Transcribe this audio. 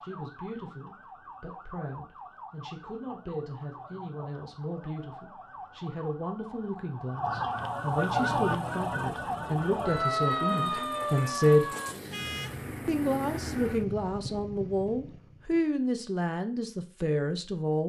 She was beautiful, but proud, and she could not bear to have anyone else more beautiful. She had a wonderful looking glass, and when she stood in front of it and looked at herself in it, and said, looking glass on the wall, who in this land is the fairest of all?